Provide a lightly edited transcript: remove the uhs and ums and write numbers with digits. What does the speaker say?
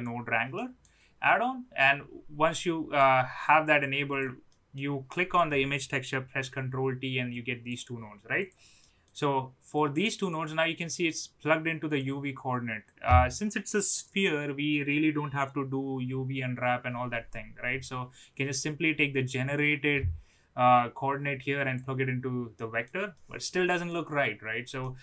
Node Wrangler add-on, and once you have that enabled, you click on the image texture, press Ctrl-T, and you get these two nodes, right? So for these two nodes, now you can see it's plugged into the UV coordinate. Since it's a sphere, we really don't have to do UV unwrap and all that thing, right? So you can just simply take the generated coordinate here and plug it into the vector, but still doesn't look right? So